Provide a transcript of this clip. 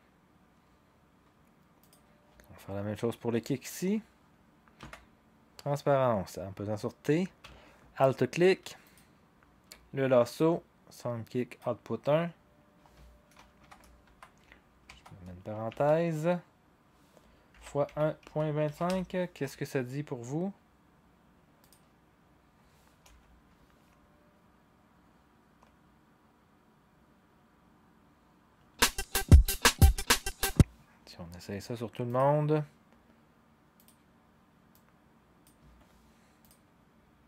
On va faire la même chose pour les kicks ici. Transparence, en pesant sur T. Alt-clic. Le lasso. Soundkick Output 1. Je mets une parenthèse. Fois 1.25. Qu'est-ce que ça dit pour vous? Si on essaye ça sur tout le monde.